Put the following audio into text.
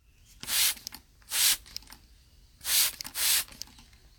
(no speech)